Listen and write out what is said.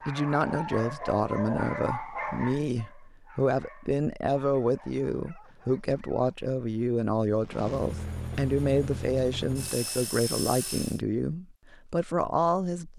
Did you not know Jove's daughter Minerva, me, who have been ever with you, who kept watch over you in all your troubles, and who made the Phaeacians take so great a liking to you? But for all his